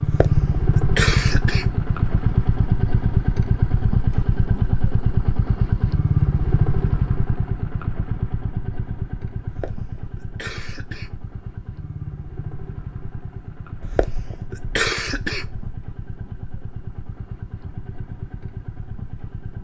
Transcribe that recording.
(no speech)